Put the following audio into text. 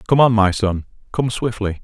Come on, my son, come swiftly.